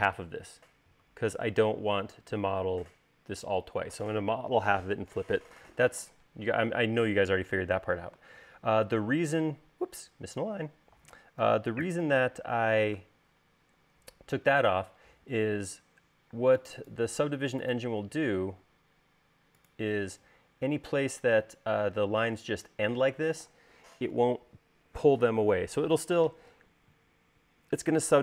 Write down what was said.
half of this because I don't want to model this all twice. So I'm going to model half of it and flip it. I know you guys already figured that part out. The reason, whoops, missing a line. The reason that I took that off is what the subdivision engine will do is any place that the lines just end like this, it won't pull them away. So it'll still, it's going to